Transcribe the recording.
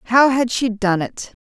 How had she done it?